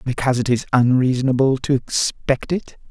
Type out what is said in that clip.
because it is unreasonable to expect it?